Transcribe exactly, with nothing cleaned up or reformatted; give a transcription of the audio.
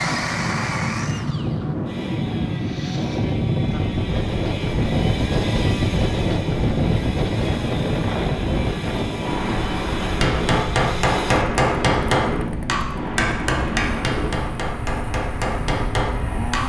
(no speech)